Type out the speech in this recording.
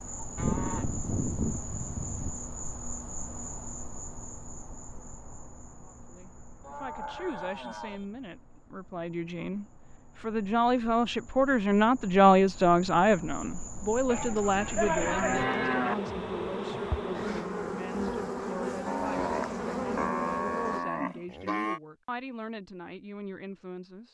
If I could choose, I should stay a minute, replied Eugene. For the Jolly Fellowship Porters are not the jolliest dogs I have known. The boy lifted the latch of the door and into a low circle of room where men stood before a red fire and girls sat engaged in needlework. Mighty learned tonight, you and your influences.